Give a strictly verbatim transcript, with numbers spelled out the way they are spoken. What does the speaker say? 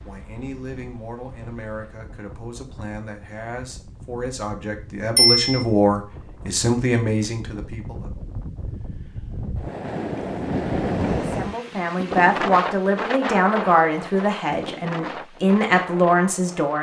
why any living mortal in America could oppose a plan that has for its object the abolition of war is simply amazing to the people of the assembled family. Beth walked deliberately down the garden through the hedge and in at the Lawrence's door.